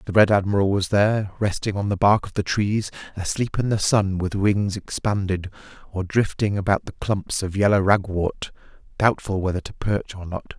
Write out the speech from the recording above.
The Red Admiral was there, resting on the bark of the trees, asleep in the sun with wings expanded, or drifting about the clumps of yellow ragwort, doubtful whether to perch or not.